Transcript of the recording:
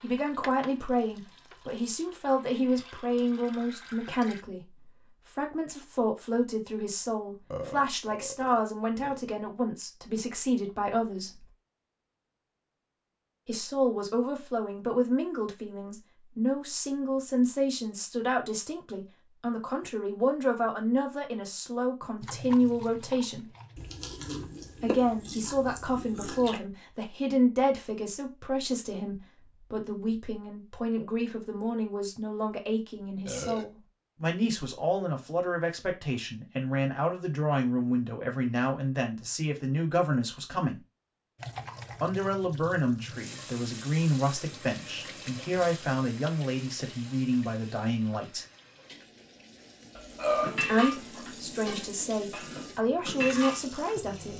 He began quietly praying, but he soon felt that he was praying almost mechanically. Fragments of thought floated through his soul, flashed like stars and went out again at once, to be succeeded by others. His soul was overflowing, but with mingled feelings. No single sensation stood out distinctly. On the contrary, one drove out another in a slow, continual rotation. Again he saw that coffin before him, the hidden dead figure so precious to him, but the weeping and poignant grief of the morning was no longer aching in his soul. My niece was all in a flutter of expectation, and ran out of the drawing-room window every now and then to see if the new governess was coming. Under a laburnum tree there was a green rustic bench, and here I found a young lady sitting reading by the dying light. And, strange to say, Alyosha was not surprised at it.